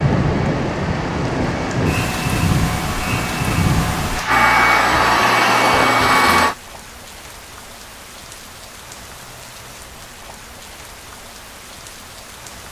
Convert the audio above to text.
(no speech)